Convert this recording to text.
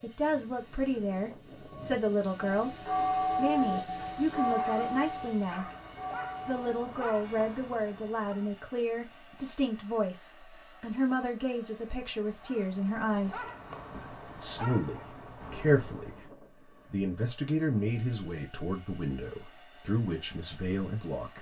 It does look pretty there, said the little girl. Mammy, you can look at it nicely now. The little girl read the words aloud in a clear, distinct voice, and her mother gazed at the picture with tears in her eyes. Slowly, carefully, the investigator made his way toward the window, through which Miss Vale and Locke